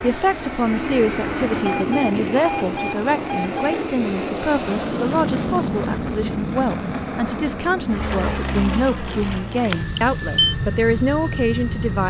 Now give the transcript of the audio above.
The effect upon the serious activities of men is therefore to direct them with great singleness of purpose to the largest possible acquisition of wealth, and to discountenance wealth that brings no pecuniary gain. Doubtless, but there is no occasion to divide